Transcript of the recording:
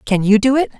Can you do it?